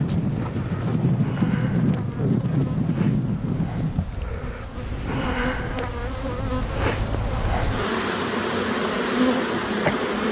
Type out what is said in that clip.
(no speech)